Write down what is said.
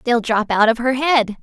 They'll drop out of her head.